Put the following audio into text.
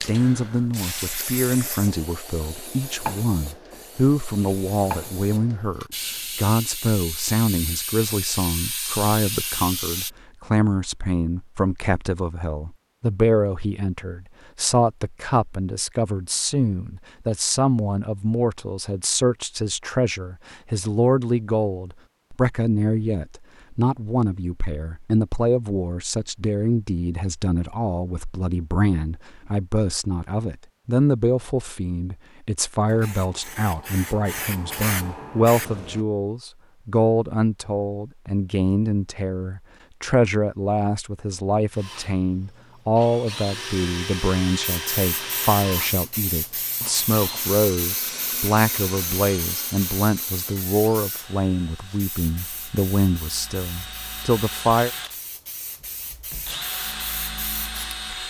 Danes of the north with fear and frenzy were filled, each one who from the wall that wailing heard, God's foe sounding his grisly song, cry of the conquered, clamorous pain from captive of hell. The barrow he entered, sought the cup, and discovered soon that someone of mortals had searched his treasure, his lordly gold. Breca ne'er yet, not one of you pair, in the play of war such daring deed has done it all with bloody brand. I boast not of it. Then the baleful fiend, its fire belched out, and bright homes burned. Wealth of jewels, gold untold, and gained in terror, treasure at last with his life obtained. All of that booty the brand shall take, fire shall eat it. Smoke rose, black over blaze, and blent was the roar of flame with weeping. The wind was still, till the fire